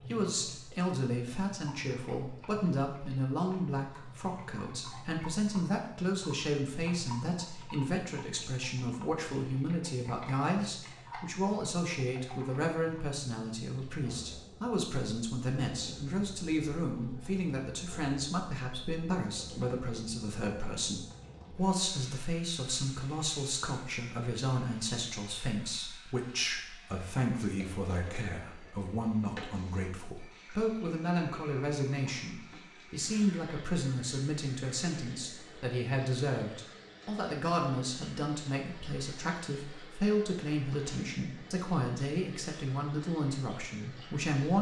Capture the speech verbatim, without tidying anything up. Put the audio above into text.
He was elderly, fat and cheerful, buttoned up in a long black frock coat, and presenting that closely shaven face and that inveterate expression of watchful humility about the eyes, which we all associate with the reverend personality of a priest. I was present when they met, and rose to leave the room, feeling that the two friends might perhaps be embarrassed by the presence of a third person. It was as the face of some colossal sculpture of his own ancestral sphinx. Which I thank thee for thy care of one not ungrateful. Spoke with a melancholy resignation. He seemed like a prisoner submitting to a sentence that he had deserved. All that the gardeners had done to make the place attractive failed to claim his attention. It was a quiet day, excepting one little interruption, which I am warned